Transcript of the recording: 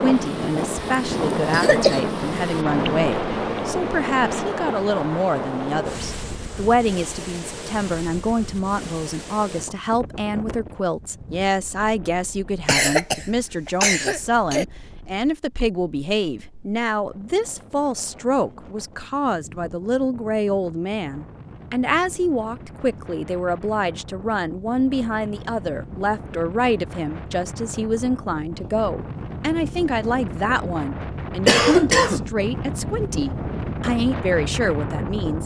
Squinty an especially good appetite from having run away, so perhaps he got a little more than the others. The wedding is to be in September, and I'm going to Montrose in August to help Anne with her quilts. Yes, I guess you could have him if Mr. Jones will sell him, and if the pig will behave. Now, this false stroke was caused by the little gray old man, and as he walked quickly, they were obliged to run one behind the other, left or right of him, just as he was inclined to go. And I think I'd like that one, and he pointed straight at Squinty. I ain't very sure what that means.